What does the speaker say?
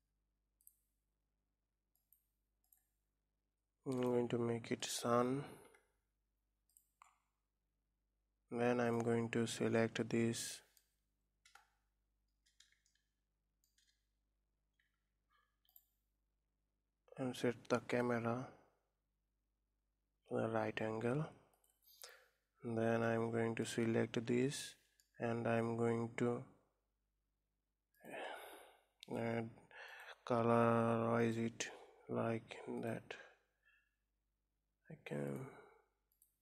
I'm going to make it sun. Then I'm going to select this and set the camera to the right angle. Then I'm going to select this and I'm going to colorize it like that. I can